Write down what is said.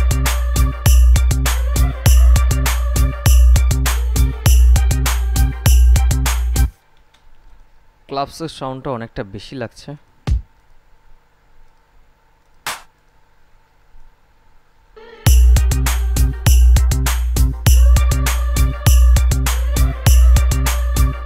ক্লাবসের সাউন্ডটা অনেকটা বেশি লাগছে।